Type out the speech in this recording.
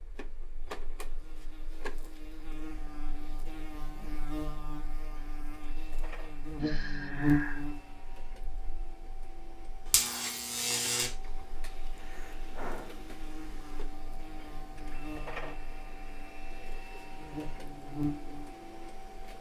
(no speech)